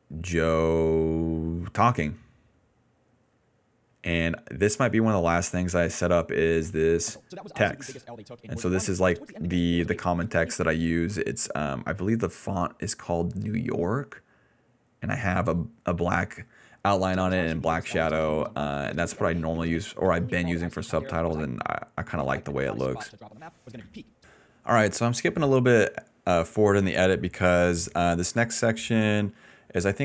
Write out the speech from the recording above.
Joe talking. And this might be one of the last things I set up is this text. And so this is like the common text that I use. It's I believe the font is called New York, and I have a black outline on it and black shadow. And that's what I normally use, or I've been using for subtitles, and I kind of like the way it looks. All right, so I'm skipping a little bit forward in the edit because this next section is, I think,